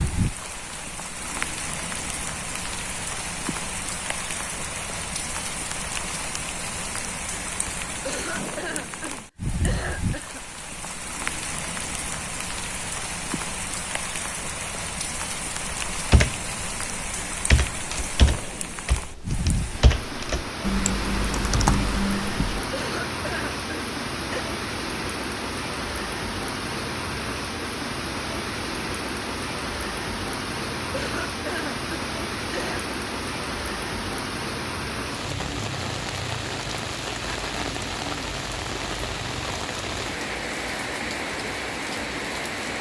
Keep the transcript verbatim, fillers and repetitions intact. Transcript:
(no speech)